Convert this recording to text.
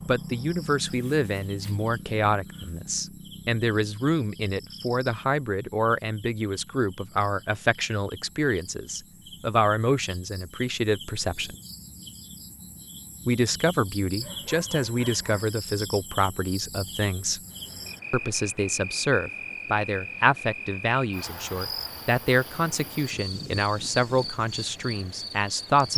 But the universe we live in is more chaotic than this, and there is room in it for the hybrid or ambiguous group of our affectional experiences, of our emotions and appreciative perception. We discover beauty just as we discover the physical properties of things, purposes they subserve, by their affective values in short, that their consecution in our several conscious streams as thoughts